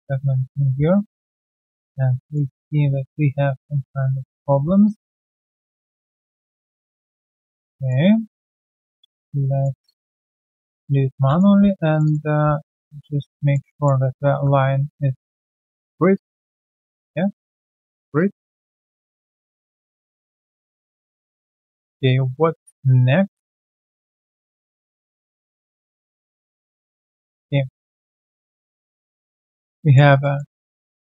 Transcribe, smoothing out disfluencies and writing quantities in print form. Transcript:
segment in here, and we see that we have some kind of problems. Okay, let's do it manually and just make sure that the line is grid. Yeah, grid. Okay, what's next? Okay, we have